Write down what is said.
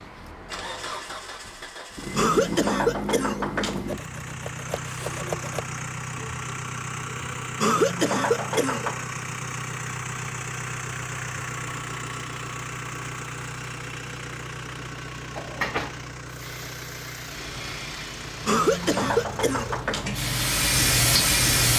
(no speech)